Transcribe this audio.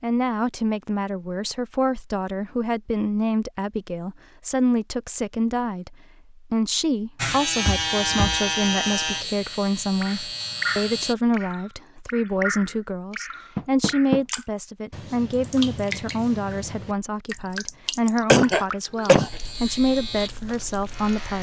And now, to make the matter worse, her fourth daughter, who had been named Abigail, suddenly took sick and died. And she also had 4 small children that must be cared for in some way. The children arrived, 3 boys and 2 girls, and she made the best of it and gave them the beds her own daughters had once occupied, and her own cot as well, and she made a bed for herself on the part